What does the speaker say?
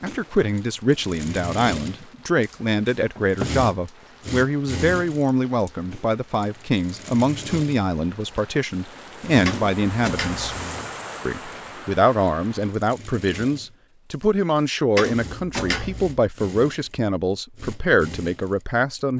After quitting this richly endowed island, Drake landed at Greater Java, where he was very warmly welcomed by the 5 kings amongst whom the island was partitioned, and by the inhabitants. Without arms and without provisions, to put him on shore in a country peopled by ferocious cannibals, prepared to make a repast on